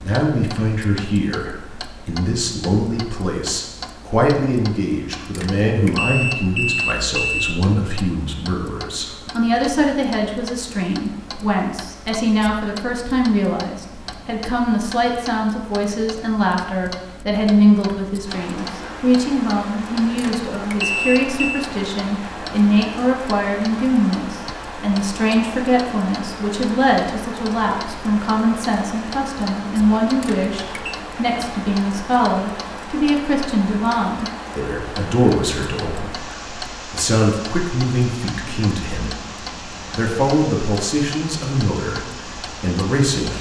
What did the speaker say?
Now we find her here, in this lonely place, quietly engaged with a man who I have convinced myself is one of Hume's murderers. On the other side of the hedge was a stream, whence, as he now for the first time realized, had come the slight sounds of voices and laughter that had mingled with his dreams. Reaching home, he mused over his curious superstition, innate or acquired in doing this, and the strange forgetfulness which had led to such a lapse from common sense and custom in one who wished, next to being a scholar, to be a Christian divine. There, a door was heard to open. The sound of quick-moving feet came to him. There followed the pulsations of a motor, and the racing